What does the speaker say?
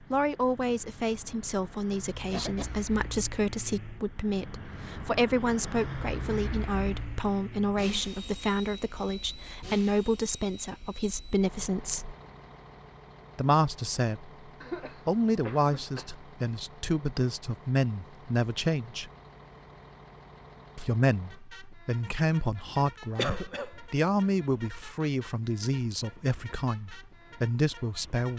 Laurie always effaced himself on these occasions as much as courtesy would permit, for everyone spoke gratefully in ode, poem, and oration of the founder of the college and noble dispenser of his beneficence. The master said, "Only the wisest and stupidest of men never change. If your men encamp on hard ground, the army will be free from disease of every kind, and this will spell